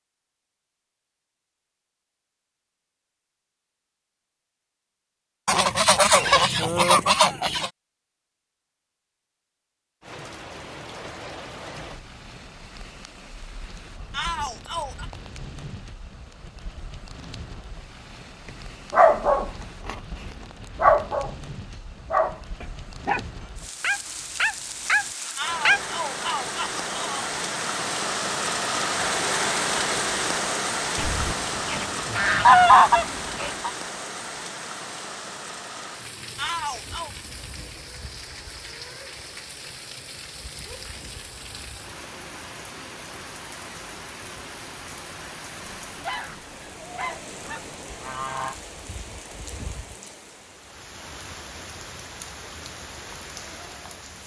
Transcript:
(no speech)